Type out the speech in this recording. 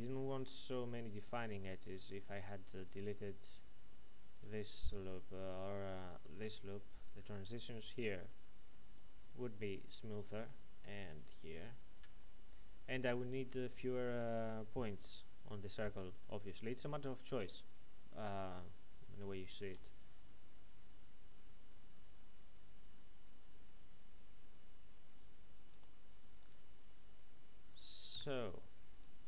I didn't want so many defining edges. If I had deleted this loop or this loop, the transitions here would be smoother, and here, and I would need fewer points on the circle. Obviously, it's a matter of choice in the way you see it. So